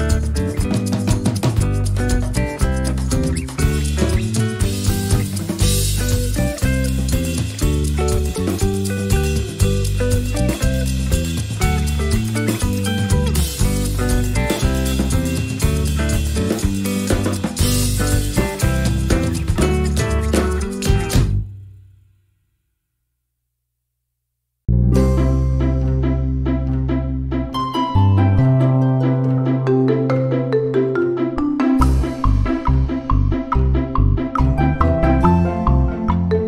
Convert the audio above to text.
(no speech)